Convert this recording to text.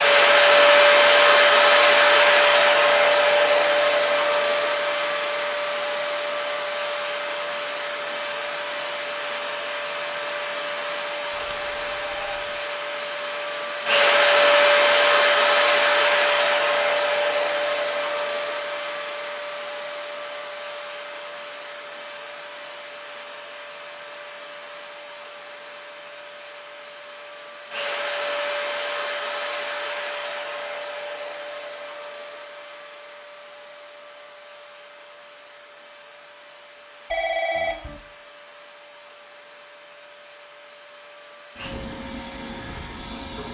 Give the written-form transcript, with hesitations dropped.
(no speech)